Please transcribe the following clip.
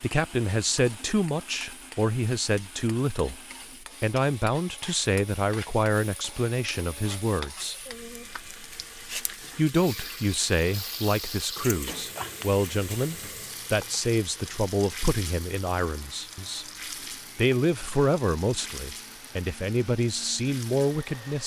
The captain has said too much, or he has said too little, and I am bound to say that I require an explanation of his words. You don't, you say, like this cruise. Well, gentlemen, that saves the trouble of putting him in irons. They live forever, mostly, and if anybody's seen more wickedness